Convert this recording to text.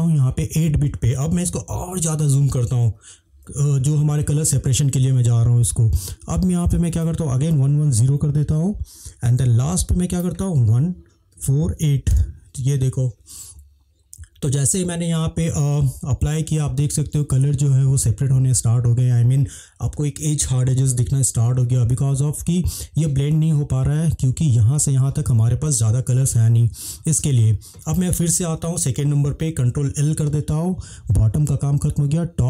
हूँ यहाँ पे 8 बिट पे। अब मैं इसको और ज़्यादा जूम करता हूँ, जो हमारे कलर सेपरेशन के लिए मैं जा रहा हूँ इसको। अब यहाँ पे मैं क्या करता हूँ, अगेन 110 कर देता हूँ एंड देन लास्ट पे मैं क्या करता हूँ 148। ये देखो, तो जैसे ही मैंने यहाँ पे अप्लाई किया आप देख सकते हो कलर जो है वो सेपरेट होने स्टार्ट हो गए। आई मीन आपको एक एज हार्ड एजेस दिखना स्टार्ट हो गया, बिकॉज ऑफ कि ये ब्लेंड नहीं हो पा रहा है क्योंकि यहाँ से यहाँ तक हमारे पास ज़्यादा कलर्स है नहीं इसके लिए। अब मैं फिर से आता हूँ सेकेंड नंबर पे, Ctrl L कर देता हूँ, बॉटम का काम खत्म हो गया, टॉप